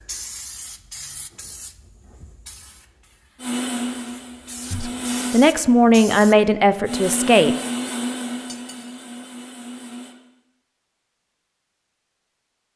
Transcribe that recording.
The next morning, I made an effort to escape.